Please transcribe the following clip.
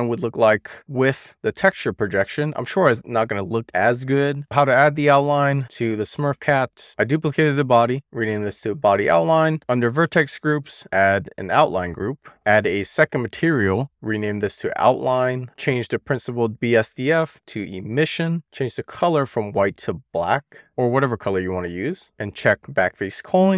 would look like with the texture projection. I'm sure it's not going to look as good. How to add the outline to the Smurf cat. I duplicated the body, renamed this to body outline. Under vertex groups, add an outline group. Add a second material, rename this to outline. Change the principled BSDF to emission. Change the color from white to black, or whatever color you want to use, and check backface culling.